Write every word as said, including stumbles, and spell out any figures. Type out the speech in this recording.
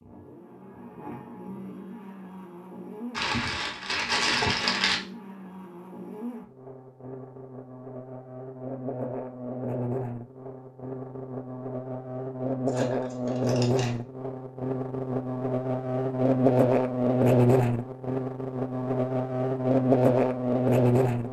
(no speech)